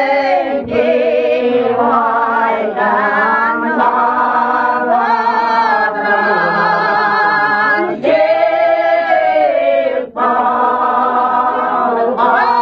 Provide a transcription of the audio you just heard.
(no speech)